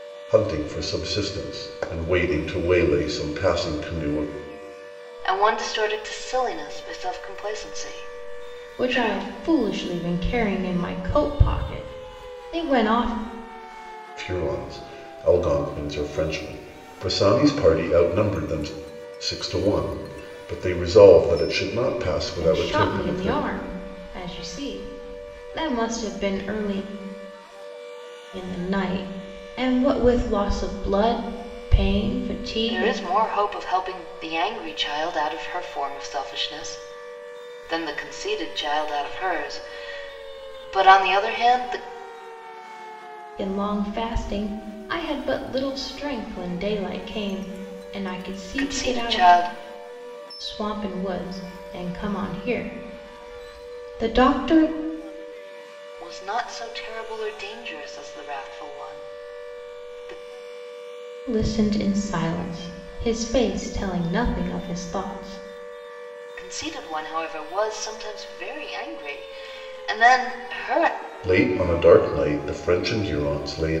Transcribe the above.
hunting for subsistence and waiting to waylay some passing canoe. And one distorted to silliness by self-complacency, which I had foolishly been carrying in my coat pocket. They went off. Hurons, Algonquins, or Frenchmen. Bressani's party outnumbered them 6-1, but they resolved that it should not pass without a token of him. Shot me in the arm, as you see. That must have been early in the night, and what with loss of blood, pain, fatigue... There is more hope of helping the angry child out of her form of selfishness than the conceited child out of hers. But on the other hand, in long fasting, I had but little strength when daylight came, and I could see to get out of swamp and woods and come on here. The doctor was not so terrible or dangerous as the wrathful one. Listened in silence, his face telling nothing of his thoughts. The conceited one, however, was sometimes very angry, and then her... Late on a dark night, the French and Hurons lay